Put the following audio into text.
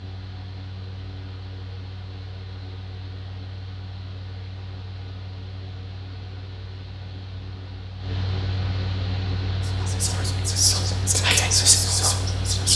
(no speech)